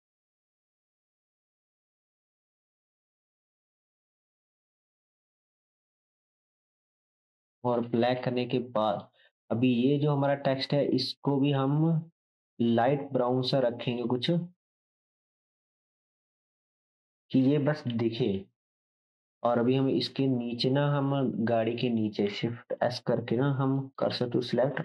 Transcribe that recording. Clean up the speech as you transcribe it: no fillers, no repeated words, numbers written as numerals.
और ब्लैक करने के बाद अभी ये जो हमारा टेक्स्ट है इसको भी हम लाइट ब्राउन सा रखेंगे कुछ, कि ये बस दिखे। और अभी हम इसके नीचे ना, हम गाड़ी के नीचे शिफ्ट एस करके ना हम कर्सर टू सिलेक्ट